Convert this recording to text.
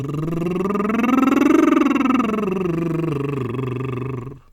(no speech)